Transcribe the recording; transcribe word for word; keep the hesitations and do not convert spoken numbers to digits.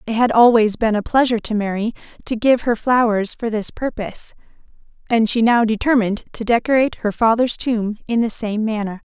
It had always been a pleasure to Mary to give her flowers for this purpose, and she now determined to decorate her father's tomb in the same manner.